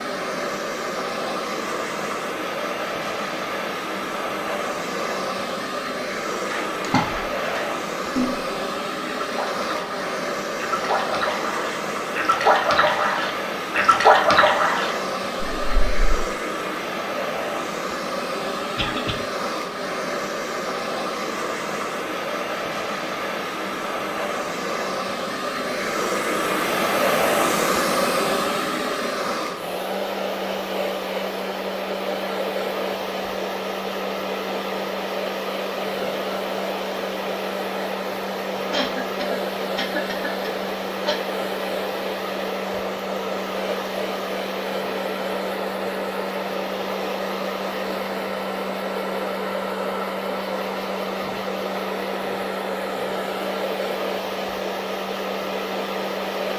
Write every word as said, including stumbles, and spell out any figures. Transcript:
(no speech)